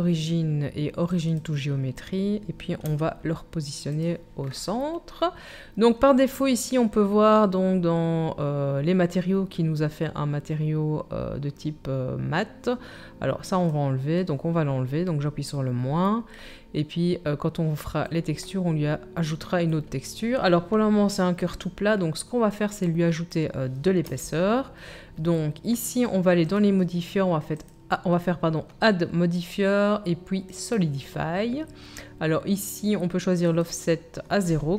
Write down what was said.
origine et origin to géométrie, et puis on va le repositionner au centre. Donc par défaut ici on peut voir donc dans les matériaux qui nous a fait un matériau de type mat. Alors ça on va enlever, donc on va l'enlever, donc j'appuie sur le moins. Et puis quand on fera les textures, on lui ajoutera une autre texture. Alors pour le moment c'est un cœur tout plat, donc ce qu'on va faire c'est lui ajouter de l'épaisseur. Donc ici on va aller dans les modifiers, on va faire add modifier et puis solidify. Alors ici on peut choisir l'offset à 0